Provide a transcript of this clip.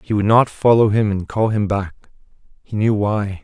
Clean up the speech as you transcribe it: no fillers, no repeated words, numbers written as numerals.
He would not follow him and call him back. He knew why.